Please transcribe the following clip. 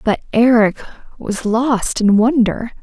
But Eric was lost in wonder.